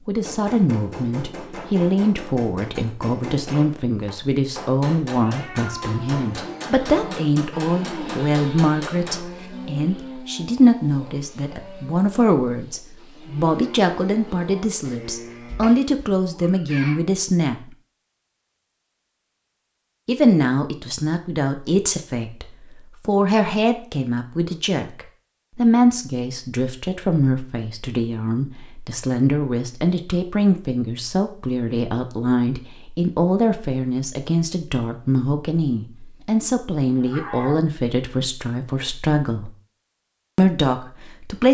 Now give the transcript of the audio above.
With a sudden movement, he leaned forward and covered the slim fingers with his own warm, clasping hand. But that ain't all, wailed Margaret, and she did not notice that at one of her words, Bobby chuckled and parted his lips, only to close them again with a snap. Even now it was not without its effect, for her head came up with a jerk. The man's gaze drifted from her face to the arm, the slender wrist, and the tapering fingers so clearly outlined in all their fairness against the dark mahogany, and so plainly all unfitted for strife or struggle. Murdoch, to place